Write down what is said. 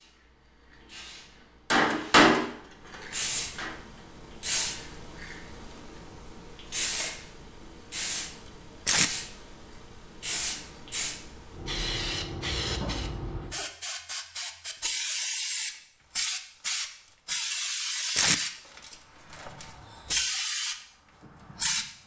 (no speech)